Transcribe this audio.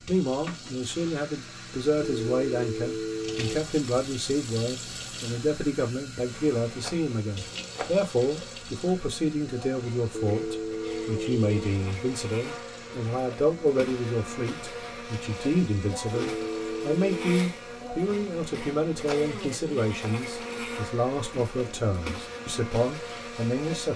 Meanwhile, no sooner had the deserters weighed anchor than Captain Blood received word from the Deputy Governor begged to be allowed to see him again. Therefore, before proceeding to deal with your fort, which you may deem invincible, as I have dealt already with your fleet, which you deemed invincible, I make you, purely out of humanitarian considerations, this last offer of terms, which upon the name is